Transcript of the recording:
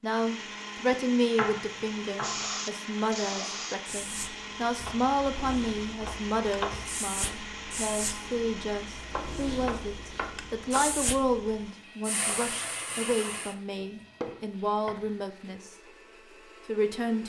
Now threaten me with the finger as mothers reckon. Now smile upon me as mothers smile. Now say just, who was it that like a whirlwind once rushed away from me in wild remoteness, to return